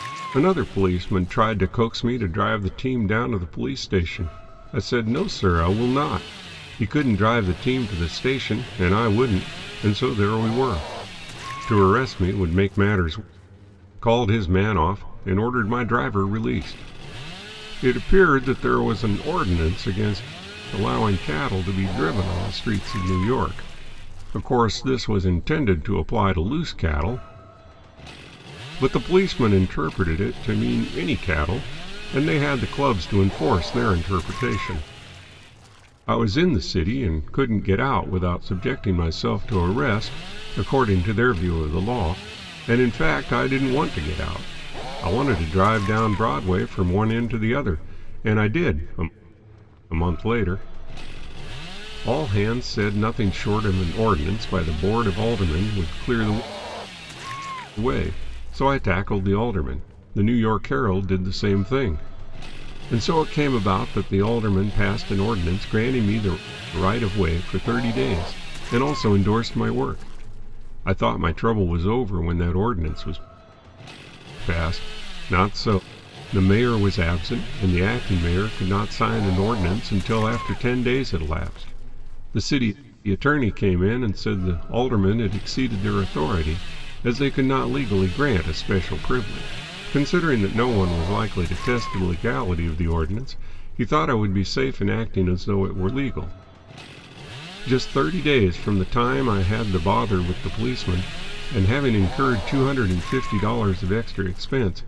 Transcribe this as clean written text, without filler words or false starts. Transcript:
Another policeman tried to coax me to drive the team down to the police station. I said, "No, sir, I will not." He couldn't drive the team to the station, and I wouldn't, and so there we were. To arrest me would make matters worse. Called his man off and ordered my driver released. It appeared that there was an ordinance against allowing cattle to be driven on the streets of New York. Of course, this was intended to apply to loose cattle, but the policeman interpreted it to mean any cattle, and they had the clubs to enforce their interpretation. I was in the city and couldn't get out without subjecting myself to arrest, according to their view of the law, and in fact I didn't want to get out. I wanted to drive down Broadway from one end to the other, and I did, a month later. All hands said nothing short of an ordinance by the Board of Aldermen would clear the way, so I tackled the aldermen. The New York Herald did the same thing. And so it came about that the aldermen passed an ordinance granting me the right of way for 30 days, and also endorsed my work. I thought my trouble was over when that ordinance was passed. Not so. The mayor was absent, and the acting mayor could not sign an ordinance until after 10 days had elapsed. The city attorney came in and said the aldermen had exceeded their authority, as they could not legally grant a special privilege. Considering that no one was likely to test the legality of the ordinance, he thought I would be safe in acting as though it were legal. Just 30 days from the time I had the bother with the policeman, and having incurred $250 of extra expense,